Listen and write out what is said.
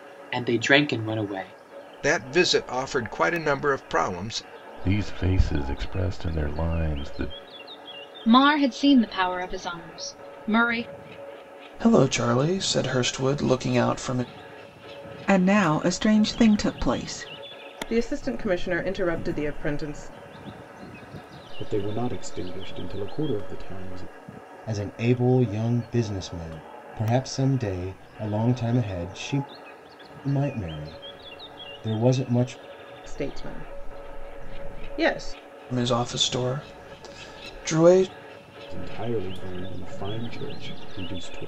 And they drank and went away. That visit offered quite a number of problems. These faces expressed in their lines that... Mar had seen the power of his arms. Murray... "Hello, Charlie," said Hurstwood, looking out from it. And now a strange thing took place. The assistant commissioner interrupted the apprentice. But they were not extinguished until a quarter of the time was... As an able young businessman, perhaps some day, a long time ahead, she might marry. There wasn't much... Statesman. Yes. From his office door. Drouet... entirely burned in a fine church, reduced to